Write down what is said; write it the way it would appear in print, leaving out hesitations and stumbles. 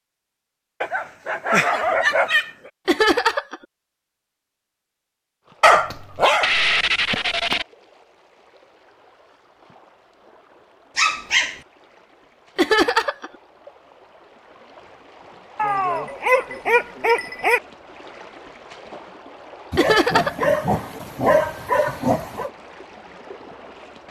(no speech)